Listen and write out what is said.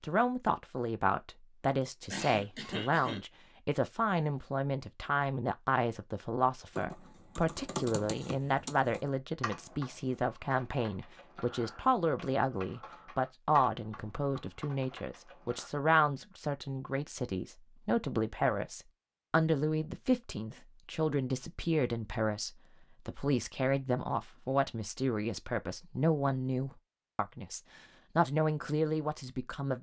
to roam thoughtfully about, that is to say, to lounge, is a fine employment of time in the eyes of the philosopher, particularly in that rather illegitimate species of campaign, which is tolerably ugly, but odd and composed of two natures, which surrounds certain great cities, notably Paris. Under Louis XV, children disappeared in Paris. The police carried them off, for what mysterious purpose no one knew. Darkness. Not knowing clearly what has become of